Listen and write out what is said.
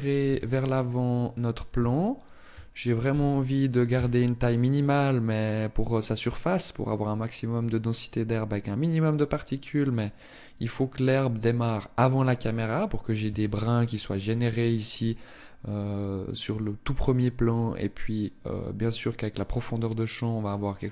vers l'avant notre plan. J'ai vraiment envie de garder une taille minimale mais pour sa surface, pour avoir un maximum de densité d'herbe avec un minimum de particules, mais il faut que l'herbe démarre avant la caméra pour que j'ai des brins qui soient générés ici sur le tout premier plan, et puis bien sûr qu'avec la profondeur de champ on va avoir quelque